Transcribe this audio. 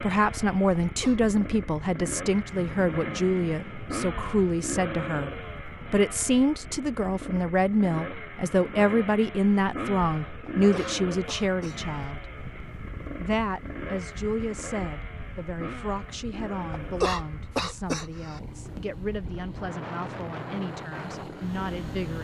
Perhaps not more than 24 people had distinctly heard what Julia so cruelly said to her, but it seemed to the girl from the Red Mill as though everybody in that throng knew that she was a charity child. That, as Julia said, the very frock she had on belonged to somebody else. Get rid of the unpleasant mouthful on any terms, not invigorate